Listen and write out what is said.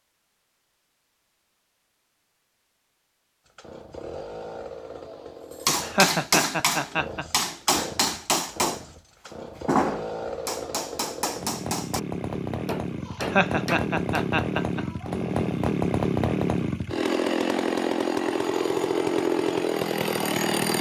(no speech)